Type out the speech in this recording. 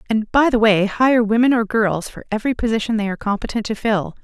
And by the way, hire women or girls for every position they are competent to fill.